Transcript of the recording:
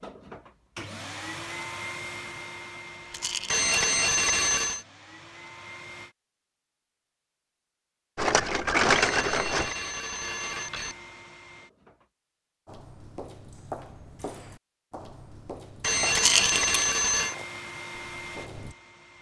(no speech)